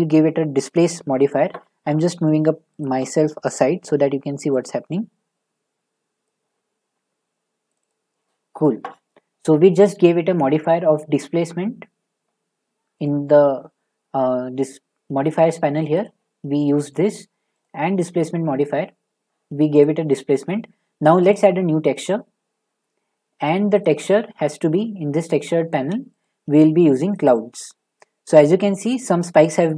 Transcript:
give it a displace modifier. I'm just moving up myself aside so that you can see what's happening. Cool. So we just gave it a modifier of displacement. In the this modifiers panel here, we used this and displacement modifier. We gave it a displacement. Now let's add a new texture, and the texture has to be in this texture panel. We will be using clouds. So as you can see, some spikes have